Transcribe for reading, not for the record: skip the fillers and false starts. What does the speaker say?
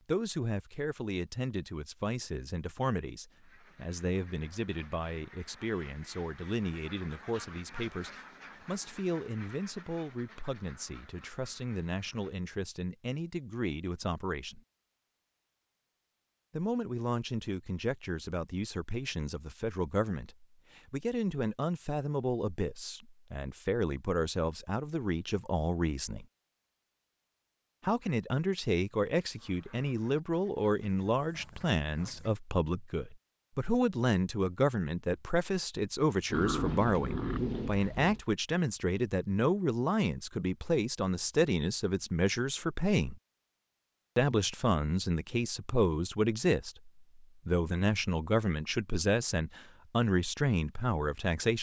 Those who have carefully attended to its vices and deformities, as they have been exhibited by experience or delineated in the course of these papers, must feel invincible repugnancy to trusting the national interest in any degree to its operation. The moment we launch into conjectures about the usurpations of the federal government, we get into an unfathomable abyss and fairly put ourselves out of the reach of all reasoning. How can it undertake or execute any liberal or enlarged plans of public good? But who would lend to a government that prefaced its overtures for borrowing by an act which demonstrated that no reliance could be placed on the steadiness of its measures for paying? Established funds in the case supposed would exist, though the national government should possess an unrestrained power of taxation.